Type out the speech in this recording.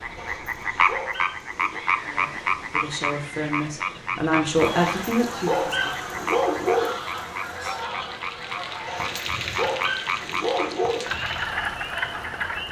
Show of firmness, and I'm sure everything that you